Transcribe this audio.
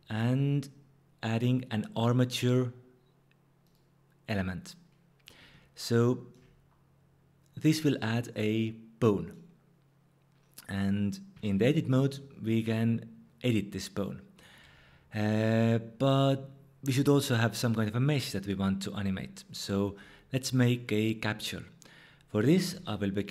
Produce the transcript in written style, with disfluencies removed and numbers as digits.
and adding an armature element. So this will add a bone, and in the edit mode we can edit this bone, but we should also have some kind of a mesh that we want to animate. So let's make a capture. For this I will be